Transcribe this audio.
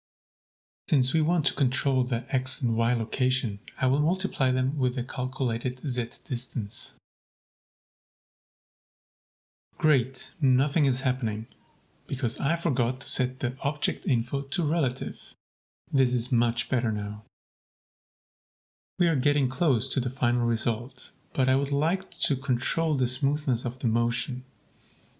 Since we want to control the x and y location, I will multiply them with the calculated z distance. Great, nothing is happening, because I forgot to set the object info to relative. This is much better now. We are getting close to the final result, but I would like to control the smoothness of the motion.